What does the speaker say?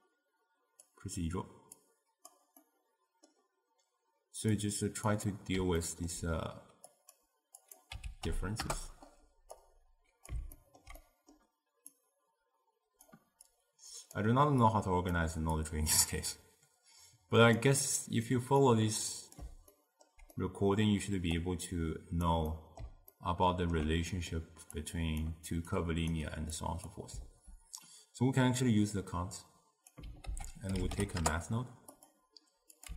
procedure. So you just try to deal with these differences. I do not know how to organize the knowledge tree in this case, but I guess if you follow this recording, you should be able to know about the relationship between two curvilinear and so on and so forth. So we can actually use the cons, and we'll take a math node,